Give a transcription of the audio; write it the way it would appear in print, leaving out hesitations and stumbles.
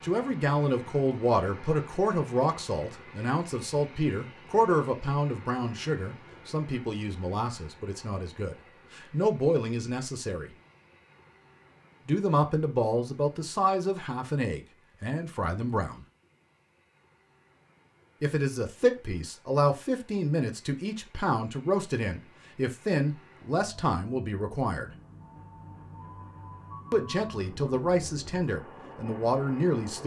To every gallon of cold water, put a quart of rock salt, an ounce of saltpeter, 1/4 pound of brown sugar. Some people use molasses, but it's not as good. No boiling is necessary. Do them up into balls about the size of half an egg and fry them brown. If it is a thick piece, allow 15 minutes to each pound to roast it in. If thin, less time will be required. Do it gently till the rice is tender and the water nearly stews.